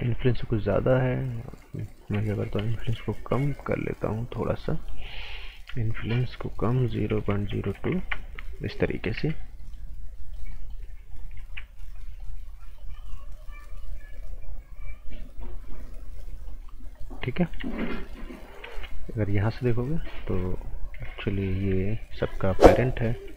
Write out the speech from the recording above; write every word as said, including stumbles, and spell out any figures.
Influence कुछ ज़्यादा है। मैं क्या करता हूँ, इन्फ्लुएंस को कम कर लेता हूँ थोड़ा सा, इन्फ्लुएंस को कम ज़ीरो पॉइंट ज़ीरो टू इस तरीके से। ठीक है, अगर यहाँ से देखोगे तो एक्चुअली ये सबका पेरेंट है।